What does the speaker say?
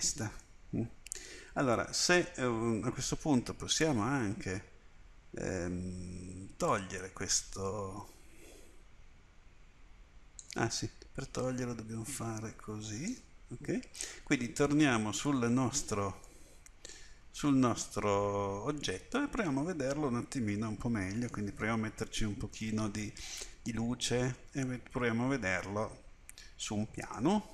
next. Allora, se a questo punto possiamo anche togliere questo, sì, per toglierlo dobbiamo fare così, ok? Quindi torniamo sul nostro oggetto e proviamo a vederlo un attimino un po' meglio, quindi proviamo a metterci un pochino di luce e proviamo a vederlo su un piano.